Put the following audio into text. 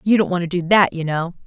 You don't want to do that, you know.